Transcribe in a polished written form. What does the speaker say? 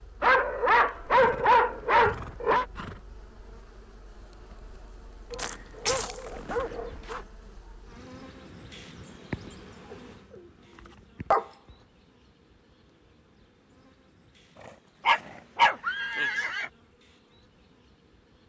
(no speech)